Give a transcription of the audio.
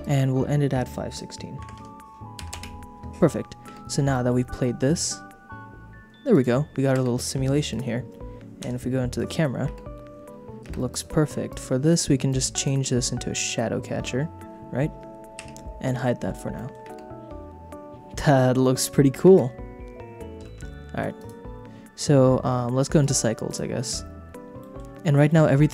and we'll end it at 516. Perfect. So now that we've played this, there we go, we got a little simulation here. And if we go into the camera, it looks perfect. For this, we can just change this into a shadow catcher, right? And hide that for now. That looks pretty cool. Alright, so let's go into cycles, I guess. And right now everything